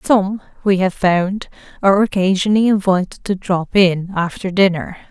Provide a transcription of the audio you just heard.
Tom, we have found, are occasionally invited to drop in after dinner,